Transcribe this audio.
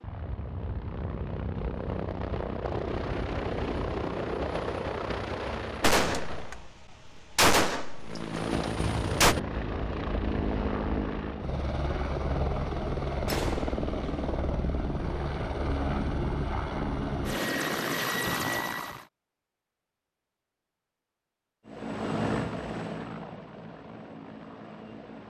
(no speech)